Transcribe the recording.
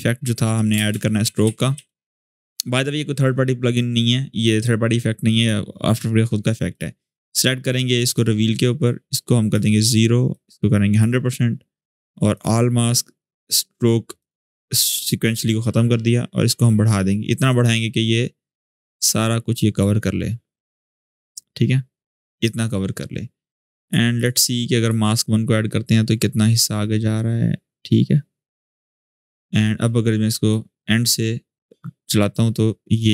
Effect जो था हमने ऐड करना है स्ट्रोक का। बाय द वे ये कोई थर्ड पार्टी प्लगइन नहीं है, ये थर्ड पार्टी इफेक्ट नहीं है, आफ्टर इफेक्ट खुद का इफेक्ट है। सेट करेंगे इसको रिवील के ऊपर, इसको हम कर देंगे 0, इसको करेंगे 100% और ऑल मास्क स्ट्रोक सीक्वेंशली को ख़त्म कर दिया और इसको हम बढ़ा देंगे, इतना बढ़ाएंगे कि ये सारा कुछ ये कवर कर ले, ठीक है, इतना कवर कर ले। एंड लेट्स सी कि अगर मास्क 1 को ऐड करते हैं तो कितना हिस्सा आगे जा रहा है, ठीक है। एंड अब अगर मैं इसको एंड से चलाता हूँ तो ये